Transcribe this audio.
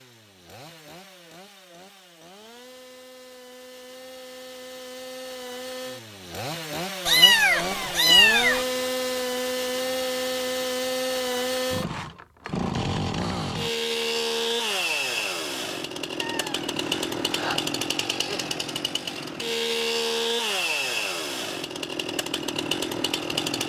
(no speech)